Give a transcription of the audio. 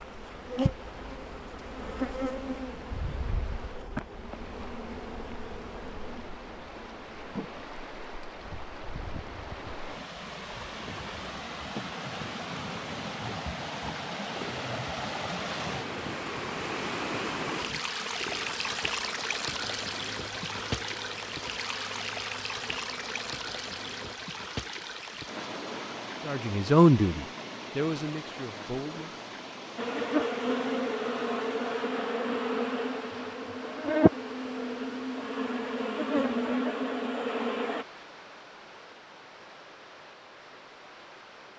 Discharging his own duty, there was a mixture of boldness